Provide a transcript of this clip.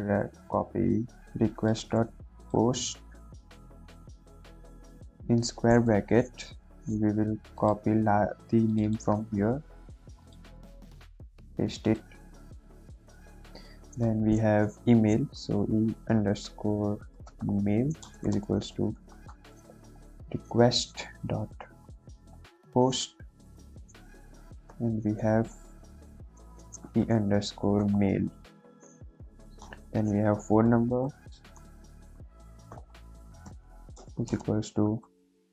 copy request.post. In square bracket we will copy the name from here, paste it. Then we have email, so e_mail is equals to request.post, and we have e_mail. Then we have phone number is equals to